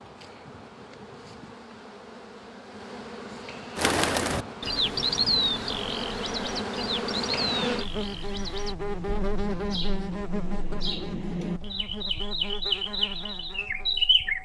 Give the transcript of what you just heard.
(no speech)